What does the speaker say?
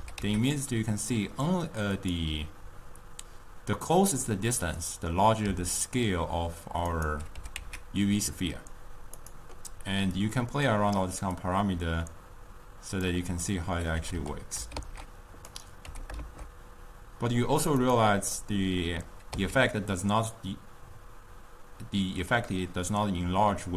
then it means you can see only the closest the distance, the larger the scale of our UV sphere. And you can play around all this kind of parameter so that you can see how it actually works. But you also realize the effect does not enlarge